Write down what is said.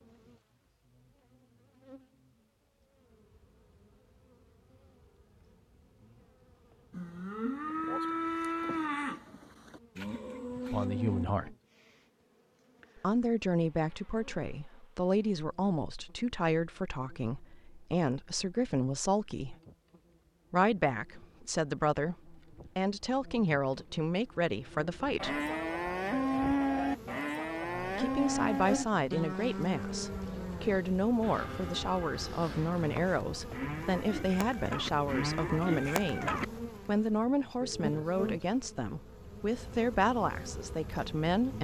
On the human heart. On their journey back to Portray, the ladies were almost too tired for talking, and Sir Griffin was sulky. "Ride back," said the brother, "and tell King Harold to make ready for the fight." Keeping side by side in a great mass, cared no more for the showers of Norman arrows than if they had been showers of Norman rain. When the Norman horsemen rode against them, with their battle axes they cut men